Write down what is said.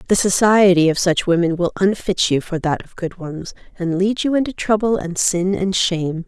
The society of such women will unfit you for that of good ones, and lead you into trouble and sin and shame.